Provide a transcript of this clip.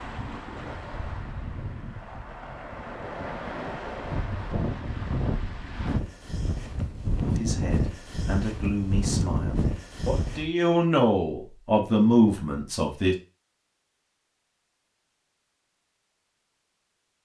His head and a gloomy smile. What do you know of the movements of this